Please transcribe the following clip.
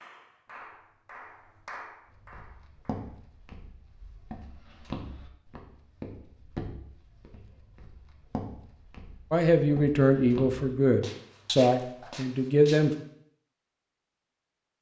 Why have you returned evil for good? And to give them